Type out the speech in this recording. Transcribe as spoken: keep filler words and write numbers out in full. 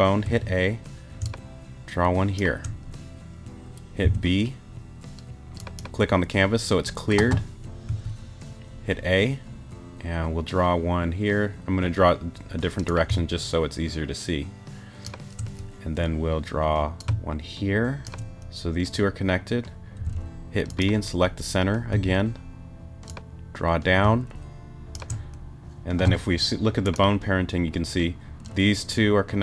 bone, hit A, draw one here. Hit B, click on the canvas so it's cleared. Hit A, and we'll draw one here. I'm going to draw a different direction just so it's easier to see. And then we'll draw one here. So these two are connected. Hit B and select the center again. Draw down. And then if we look at the bone parenting, you can see these two are connected.